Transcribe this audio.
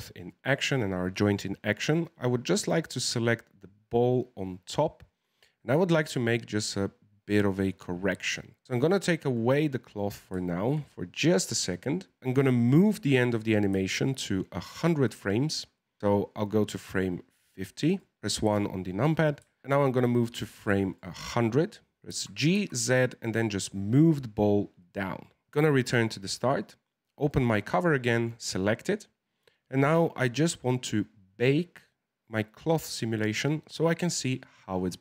in action and our joint in action, I would just like to select the ball on top, and I would like to make just a bit of a correction. So I'm going to take away the cloth for now, for just a second. I'm going to move the end of the animation to 100 frames. So I'll go to frame 50, press 1 on the numpad, and now I'm going to move to frame 100, press G, Z, and then just move the ball down. I'm going to return to the start, open my cover again, select it, and now I just want to bake my cloth simulation so I can see how it's